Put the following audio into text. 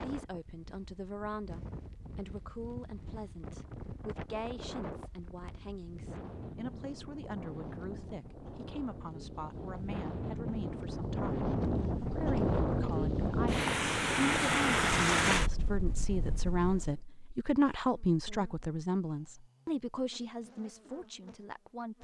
These opened onto the veranda and were cool and pleasant, with gay chintz and white hangings. In a place where the underwood grew thick, he came upon a spot where a man had remained for some time. Prairie men were calling an island, and with the vast, verdant sea that surrounds it, you could not help being struck with the resemblance. Only because she has the misfortune to lack one